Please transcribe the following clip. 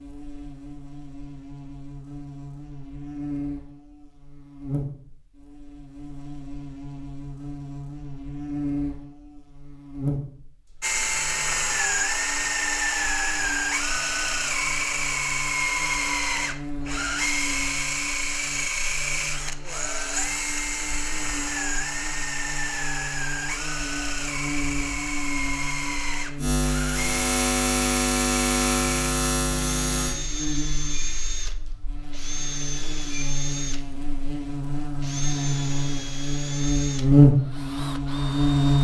(no speech)